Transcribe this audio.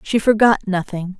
She forgot nothing.